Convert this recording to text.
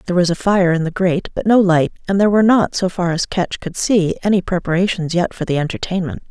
There was a fire in the grate, but no light, and there were not, so far as Ketch could see, any preparations yet for the entertainment.